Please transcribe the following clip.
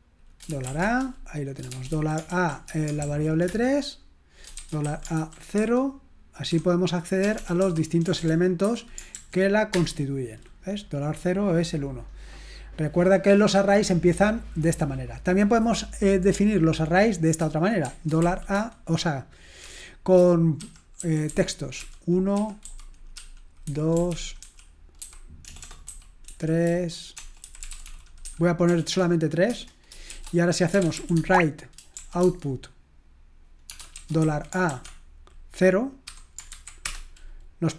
$A, ahí lo tenemos, $A, la variable 3, $A 0, así podemos acceder a los distintos elementos que la constituyen. ¿Ves? $0 es el 1. Recuerda que los arrays empiezan de esta manera. También podemos definir los arrays de esta otra manera, $A, o sea, con textos 1, 2, 3, voy a poner solamente 3, y ahora si hacemos un write output $A 0, nos